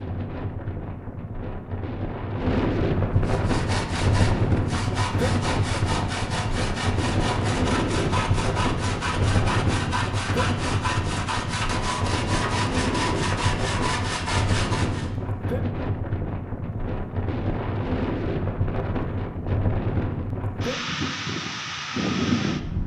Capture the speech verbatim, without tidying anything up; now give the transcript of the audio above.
(no speech)